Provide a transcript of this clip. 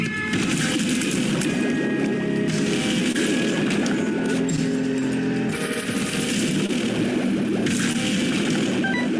(no speech)